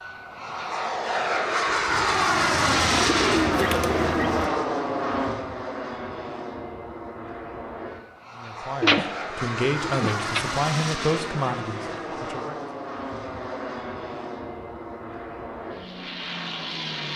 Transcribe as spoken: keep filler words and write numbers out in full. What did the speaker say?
To engage others to supply him with those commodities which are